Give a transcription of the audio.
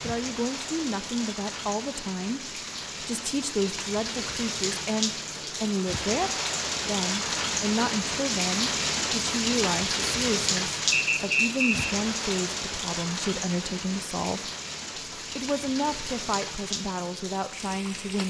But are you going to do nothing but that all the time? Just teach those dreadful creatures and live there? Then, and not until then, did she realize the seriousness of even this one phase of the problem she had undertaken to solve. It was enough to fight present battles without trying to win